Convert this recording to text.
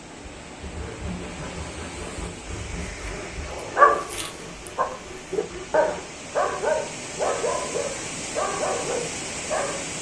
(no speech)